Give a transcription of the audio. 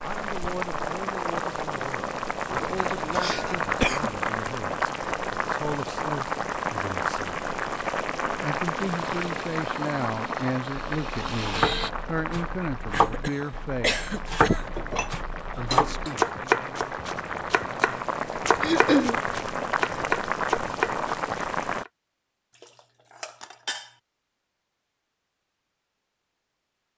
I am the Lord of all the waters in the world, and all the glass streams of water in the world. Soul of sleep is in its sleep. I continue to your face now as it looks at me, her impenetrable, clear face. And I speak.